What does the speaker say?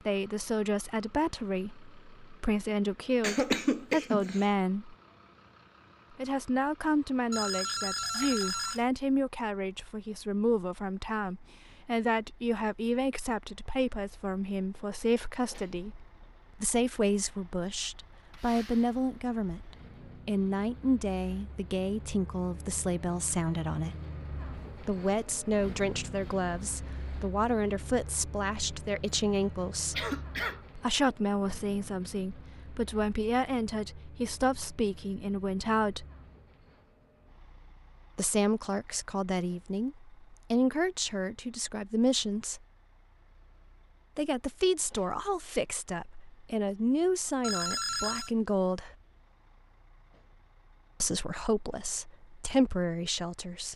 day the soldiers at the battery, Prince Andrew killed that old man. It has now come to my knowledge that you lent him your carriage for his removal from town, and that you have even accepted papers from him for safe custody. The Safeways were bushed by a benevolent government, and night and day the gay tinkle of the sleigh bells sounded on it. The wet snow drenched their gloves. The water underfoot splashed their itching ankles. A short man was saying something, but when Pierre entered, he stopped speaking and went out. The Sam Clarks called that evening and encouraged her to describe the missions. They got the feed store all fixed up and a new sign on it, black and gold. Houses were hopeless, temporary shelters.